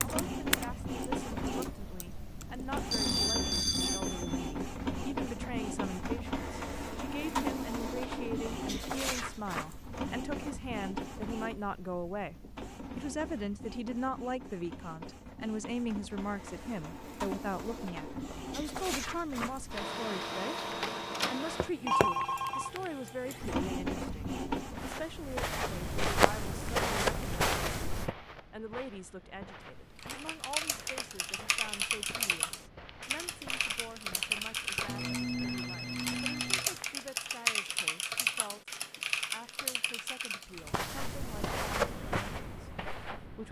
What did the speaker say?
William Jackson listened reluctantly, and not very politely to the elderly lady, even betraying some impatience. She gave him an ingratiating and appealing smile, and took his hand that he might not go away. It was evident that he did not like the Vicomte, and was aiming his remarks at him, though without looking at him. I was told a charming Moscow story today. I must treat you to it. The story was very pretty and interesting, especially at the place where I was suddenly recognized, and the ladies looked agitated. Among all these faces that he found so curious, none seemed to bore him so much as that of his daily life. But in case of Trubetskaya's case, he felt, after her second appeal, something like